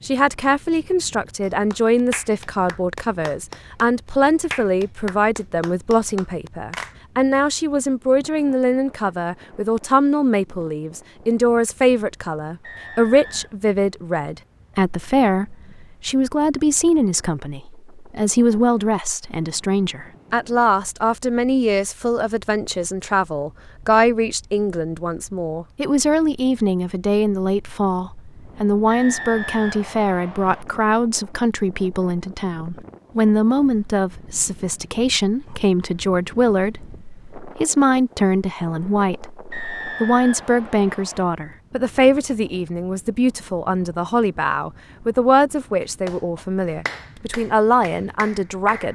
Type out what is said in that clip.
She had carefully constructed and joined the stiff cardboard covers, and plentifully provided them with blotting paper. And now she was embroidering the linen cover with autumnal maple leaves, in Dora's favourite colour, a rich, vivid red. At the fair, she was glad to be seen in his company, as he was well dressed and a stranger. At last, after many years full of adventures and travel, Guy reached England once more. It was early evening of a day in the late fall, and the Winesburg County Fair had brought crowds of country people into town. When the moment of sophistication came to George Willard, his mind turned to Helen White, the Winesburg banker's daughter. But the favourite of the evening was the beautiful Under the Holly Bough, with the words of which they were all familiar, between a lion and a dragon.